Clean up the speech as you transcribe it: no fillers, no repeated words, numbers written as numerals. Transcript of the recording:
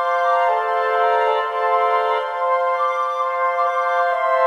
(no speech)